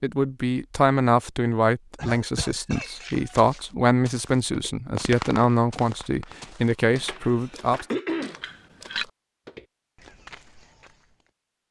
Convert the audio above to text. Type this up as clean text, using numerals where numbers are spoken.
It would be time enough to invite Leng's assistance, he thought, when Mrs. Bensusan, as yet an unknown quantity in the case, proved up.